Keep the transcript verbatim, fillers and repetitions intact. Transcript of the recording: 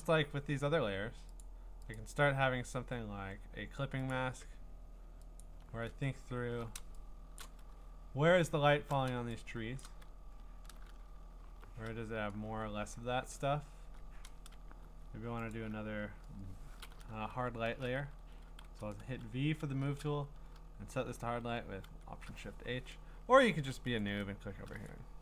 like with these other layers, I can start having something like a clipping mask where I think through where is the light falling on these trees? Where does it have more or less of that stuff? Maybe I want to do another uh, hard light layer. So I'll hit V for the move tool and set this to hard light with Option Shift H. Or you could just be a noob and click over here.